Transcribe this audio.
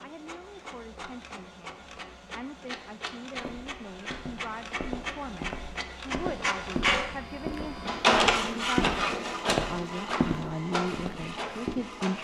I had merely accorded attention to him, and with this I freed Arian's maid and bribed the king's foreman, who would, I believe, have given me a hint of his